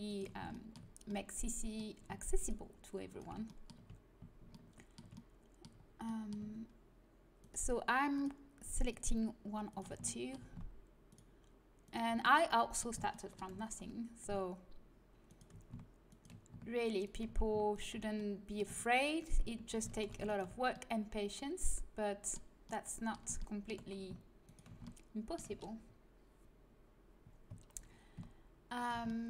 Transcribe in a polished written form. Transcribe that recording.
make CC accessible to everyone. So I'm selecting 1/2, and I also started from nothing, so really people shouldn't be afraid. It just takes a lot of work and patience, but that's not completely impossible.